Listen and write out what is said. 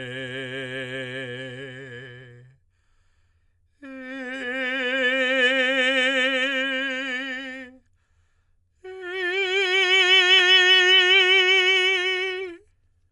(no speech)